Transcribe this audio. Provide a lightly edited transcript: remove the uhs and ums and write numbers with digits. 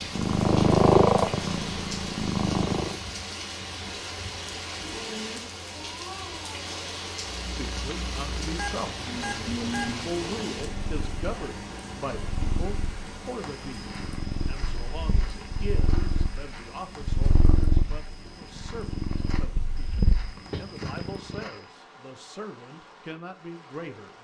Full rule is governed by the people for the people, and so long as it is, then the office holder is but the servant of the people. And the Bible says the servant cannot be greater